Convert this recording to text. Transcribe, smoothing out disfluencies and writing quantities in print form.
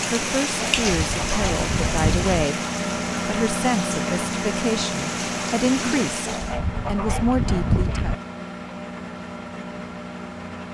Her first fears of peril had died away, but her sense of mystification had increased and was more deeply touched.